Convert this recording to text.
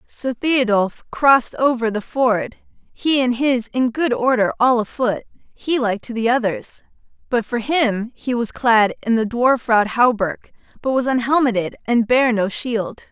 So Theodulf crossed over the ford, he and his in good order all afoot, he like to the others. But for him he was clad in the dwarf-rowed hauberk, but was unhelmeted and bare no shield.